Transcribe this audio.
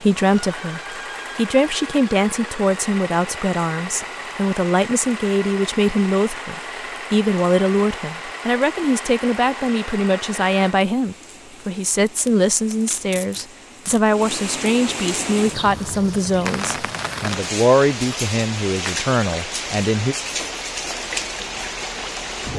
He dreamt of her. He dreamt she came dancing towards him with outspread arms, and with a lightness and gaiety which made him loathe her, even while it allured him. And I reckon he's taken aback by me pretty much as I am by him, for he sits and listens and stares, as if I were some strange beast newly caught in some of the zones. And the glory be to him who is eternal, and in whose